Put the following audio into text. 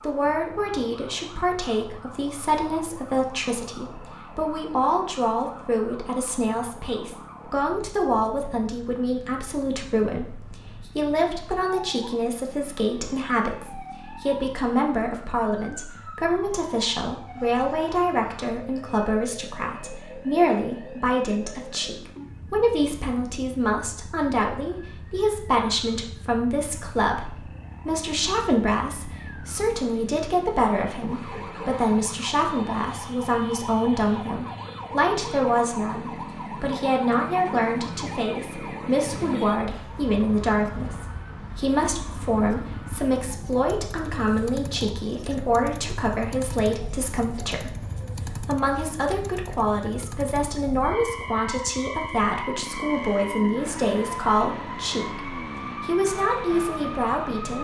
The word or deed should partake of the suddenness of electricity, but we all draw through it at a snail's pace. Going to the wall with Lundy would mean absolute ruin. He lived but on the cheekiness of his gait and habits. He had become Member of Parliament, government official, railway director, and club aristocrat, merely by dint of cheek. One of these penalties must, undoubtedly, be his banishment from this club. Mr. Chaffanbrass certainly did get the better of him, but then Mr. Chaffanbrass was on his own dunghill. Light there was none, but he had not yet learned to face Miss Woodward even in the darkness. He must perform some exploit uncommonly cheeky in order to cover his late discomfiture. Among his other good qualities possessed an enormous quantity of that which schoolboys in these days call cheek. He was not easily browbeaten